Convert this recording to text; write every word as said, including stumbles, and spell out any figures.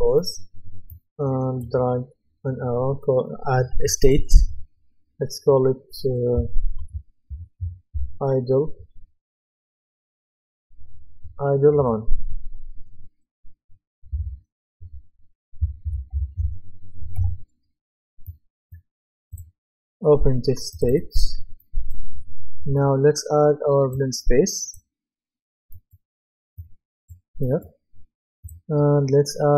pause, and drag an arrow, call, add a state. Let's call it uh, idle idle run. Open this state. Now let's add our blend space here, and let's add